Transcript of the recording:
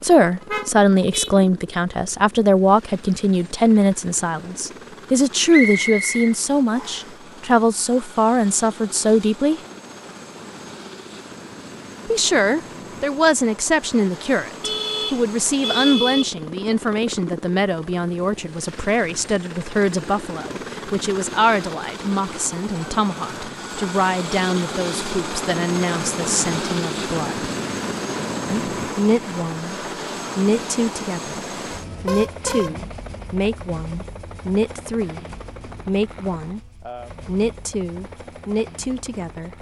"Sir," suddenly exclaimed the Countess, after their walk had continued 10 minutes in silence, "is it true that you have seen so much, traveled so far, and suffered so deeply?" "Be sure, there was an exception in the curate, who would receive unblenching the information that the meadow beyond the orchard was a prairie studded with herds of buffalo, which it was our delight, moccasined and tomahawked, to ride down with those hoops that announced the scenting of blood. Knit one, knit two together, knit two, make one, knit three, make one, knit two together,